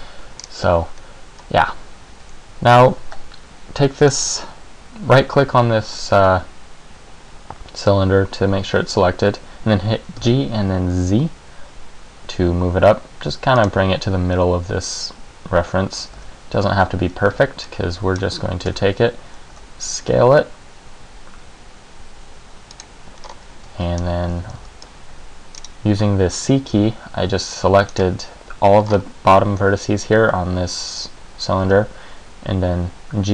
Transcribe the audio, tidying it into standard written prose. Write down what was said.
So yeah, now take this, right click on this cylinder to make sure it's selected, and then hit G and then Z to move it up. Just kind of bring it to the middle of this reference. Doesn't have to be perfect because we're just going to take it, scale it, and then using the C key I just selected all of the bottom vertices here on this cylinder, and then G